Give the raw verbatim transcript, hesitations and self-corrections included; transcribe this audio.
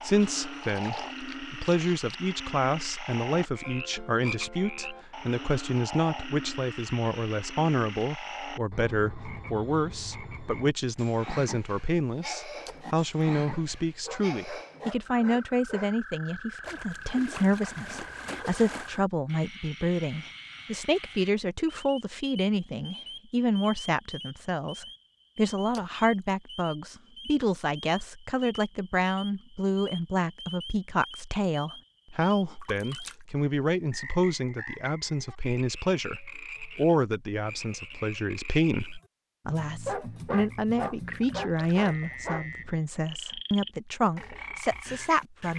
Since, then, the pleasures of each class and the life of each are in dispute, and the question is not which life is more or less honorable, or better or worse, but which is the more pleasant or painless, how shall we know who speaks truly? He could find no trace of anything, yet he felt a tense nervousness, as if trouble might be brooding. The snake feeders are too full to feed anything, even more sap to themselves. There's a lot of hard-backed bugs, beetles I guess, colored like the brown, blue, and black of a peacock's tail. How, then, can we be right in supposing that the absence of pain is pleasure, or that the absence of pleasure is pain? Alas, what an unhappy creature I am, sobbed the princess. Up the trunk sets the sap running.